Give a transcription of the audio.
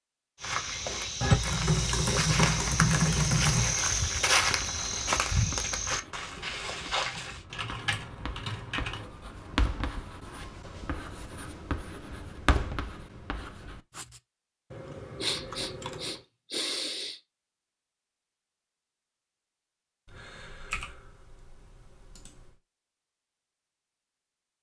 (no speech)